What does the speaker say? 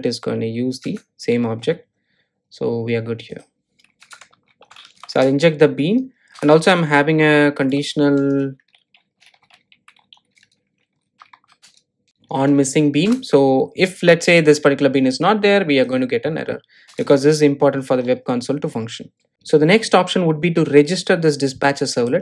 is going to use the same object, so we are good here. So I'll inject the bean, and also I'm having a conditional on missing bean. So if let's say this particular bean is not there, we are going to get an error because this is important for the web console to function. So the next option would be to register this dispatcher servlet.